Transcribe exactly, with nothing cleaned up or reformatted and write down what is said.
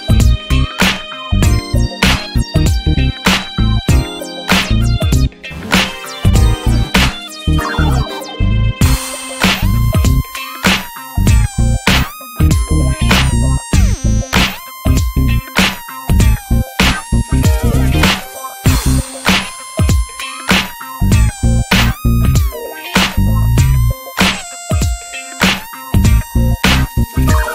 (no speech)